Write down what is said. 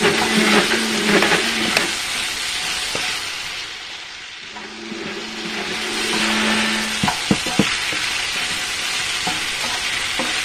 (no speech)